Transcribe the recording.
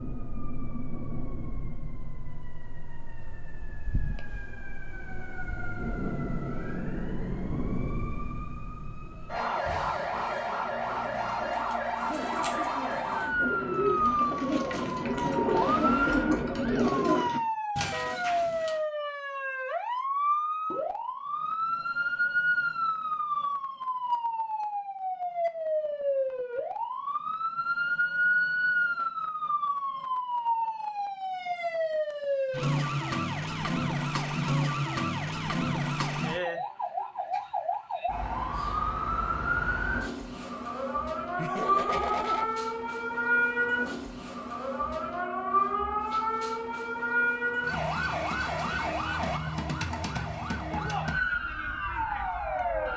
(no speech)